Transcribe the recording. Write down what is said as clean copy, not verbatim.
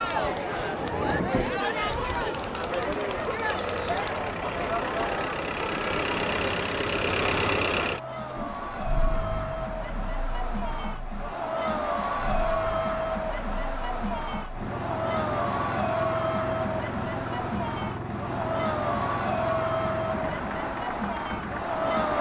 (no speech)